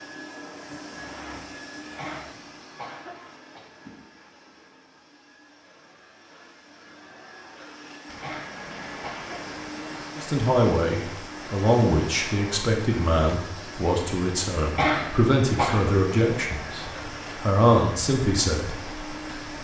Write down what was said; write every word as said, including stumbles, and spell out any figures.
Highway, along which the expected man was to return, prevented further objections. Her aunt simply said,